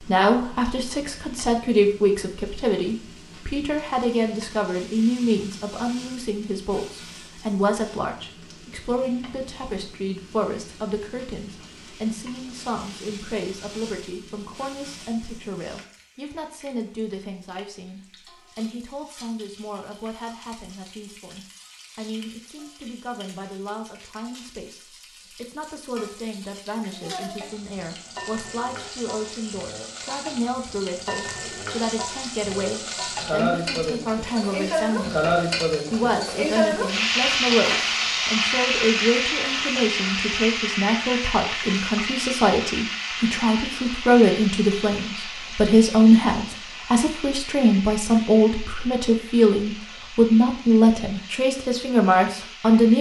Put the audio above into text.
Now, after 6 consecutive weeks of captivity, Peter had again discovered a new means of unloosing his bolts, and was at large, exploring the tapestried forest of the curtains, and singing songs in praise of liberty from cornice and picture rail. "You've not seen it do the things I've seen." And he told Saunders more of what had happened at Eastbourne. "I mean, it seems to be governed by the laws of time and space. It's not the sort of thing that vanishes into thin air, or slides through open doors. Rather nailed through it so that it can't get away. Then we can take our time over examining it." He was, if anything, less morose, and showed a greater inclination to take his natural part in country society. He tried to throw it into the flames, but his own hands, as if restrained by some old primitive feeling, would not let him. Traced his finger marks on the